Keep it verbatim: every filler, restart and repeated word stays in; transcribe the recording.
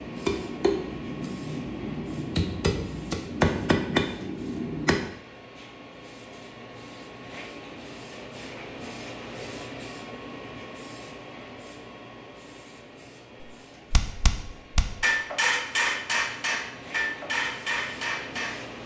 (no speech)